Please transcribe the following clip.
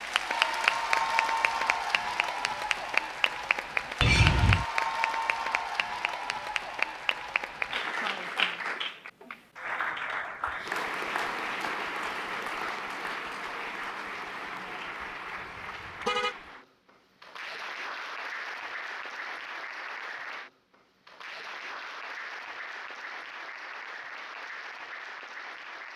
(no speech)